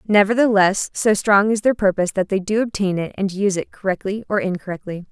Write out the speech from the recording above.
Nevertheless, so strong is their purpose that they do obtain it and use it correctly or incorrectly.